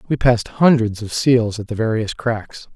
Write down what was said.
We passed hundreds of seals at the various cracks.